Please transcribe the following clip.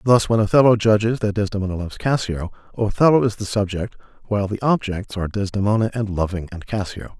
Thus, when Othello judges that Desdemona loves Cassio, Othello is the subject, while the objects are Desdemona and loving and Cassio.